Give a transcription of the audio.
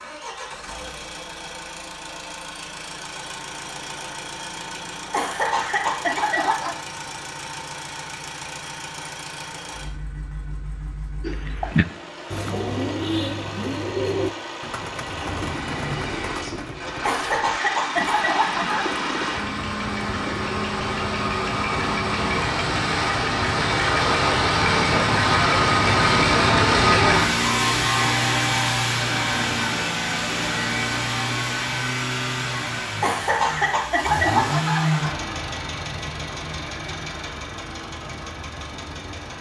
(no speech)